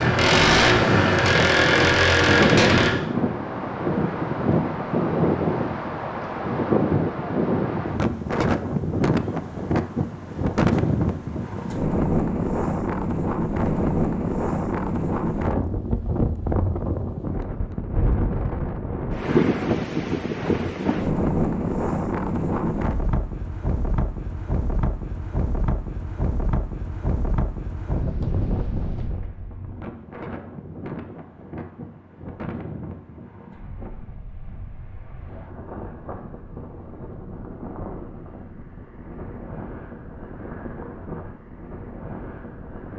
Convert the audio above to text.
(no speech)